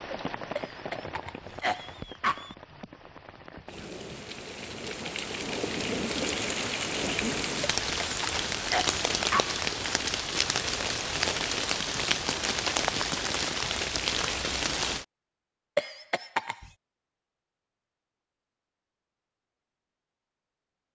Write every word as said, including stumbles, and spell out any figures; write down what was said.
(no speech)